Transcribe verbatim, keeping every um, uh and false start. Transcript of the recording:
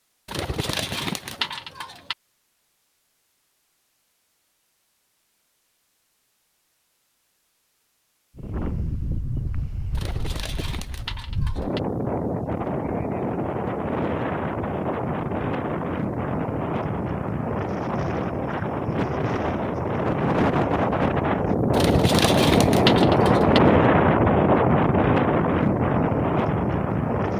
(no speech)